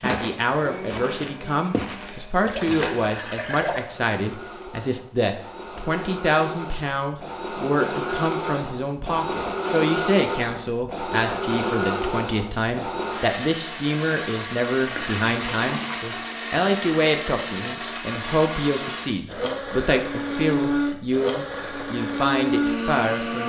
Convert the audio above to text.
had the hour of adversity come, Passepartout was as much excited as if the 20,000 pounds were to come from his own pocket. "So you say, Counsel," asked he for the 20th time, "that this steamer is never behind time?" "I like your way of talking, and hope you'll succeed, but I fear you'll find it far from